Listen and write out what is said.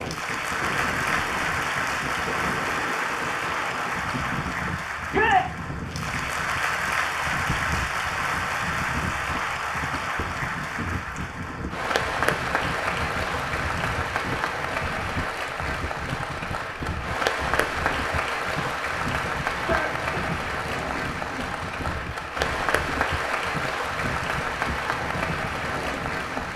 (no speech)